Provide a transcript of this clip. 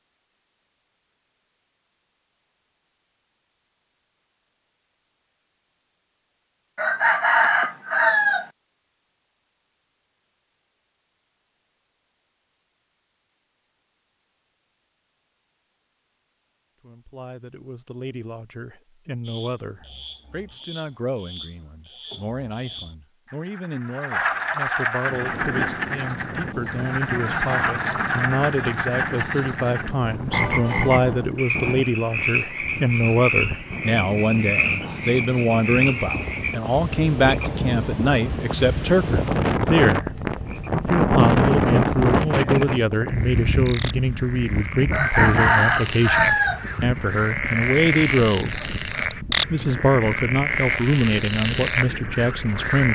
To imply that it was the lady lodger and no other. Grapes do not grow in Greenland, nor in Iceland, nor even in Norway. Master Bartle put his hands deeper down into his pockets and nodded exactly 35 times to imply that it was the lady lodger and no other. Now, one day, they had been wandering about, and all came back to camp at night except Turker. There. Hereupon the little man threw one leg over the other and made a show of beginning to read with great composure and application. After her, and away they drove. Mrs. Bartle could not help ruminating on what Mr. Jackson's friend